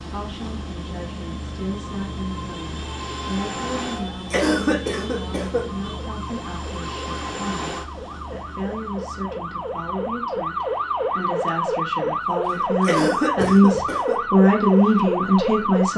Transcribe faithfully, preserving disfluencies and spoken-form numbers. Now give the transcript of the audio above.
Caution and judgment still sat in the room. Therefore, now, no healthy outburst should come. That failure was certain to follow the attempt, and disaster should have followed failure. At least, were I to leave you and take myself